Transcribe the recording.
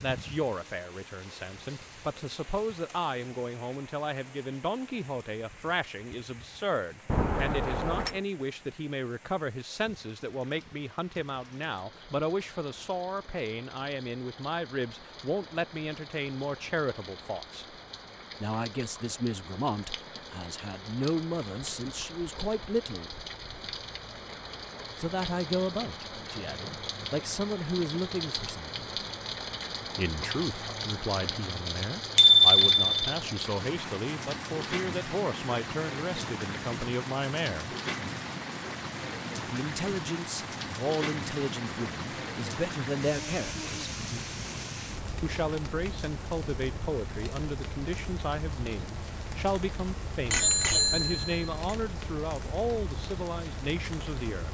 "That's your affair," returned Samson; "but to suppose that I am going home until I have given Don Quixote a thrashing is absurd, and it is not any wish that he may recover his senses that will make me hunt him out now, but a wish for the sore pain I am in with my ribs won't let me entertain more charitable thoughts." Now I guess this Miss Grammont has had no mother since she was quite little. "So that I go about," she added, "like someone who is looking for something." "In truth," replied he on the mare, "I would not pass you so hastily, but for fear that horse might turn restive in the company of my mare." "The intelligence of all intelligent women is better than their characters, who shall embrace and cultivate poetry under the conditions I have named shall become famous, and his name honored throughout all the civilized nations of the earth.